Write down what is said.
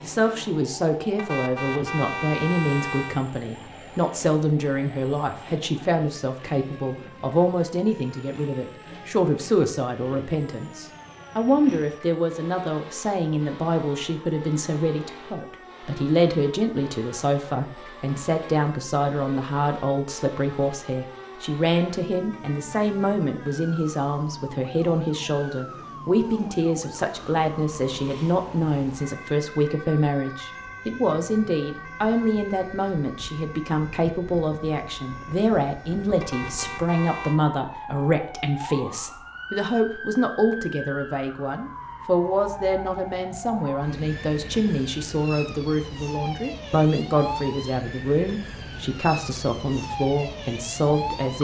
Herself she was so careful over was not by any means good company. Not seldom during her life had she found herself capable of almost anything to get rid of it, short of suicide or repentance. I wonder if there was another saying in the Bible she could have been so ready to quote. But he led her gently to the sofa and sat down beside her on the hard old slippery horsehair. She ran to him, and the same moment was in his arms with her head on his shoulder, weeping tears of such gladness as she had not known since the first week of her marriage. It was, indeed, only in that moment she had become capable of the action. Thereat, in Letty, sprang up the mother, erect and fierce. The hope was not altogether a vague one, for was there not a man somewhere underneath those chimneys she saw over the roof of the laundry? The moment Godfrey was out of the room, she cast herself on the floor and sobbed as